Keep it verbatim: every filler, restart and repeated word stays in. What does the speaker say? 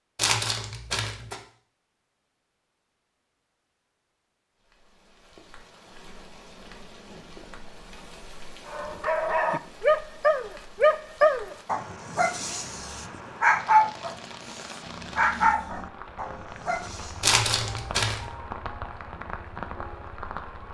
(no speech)